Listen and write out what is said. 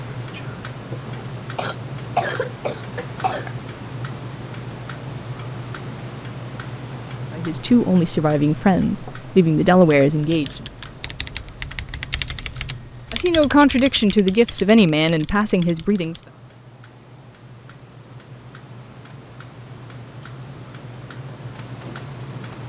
His two only surviving friends, leaving the Delawares engaged. I see no contradiction to the gifts of any man in passing his breathing spell.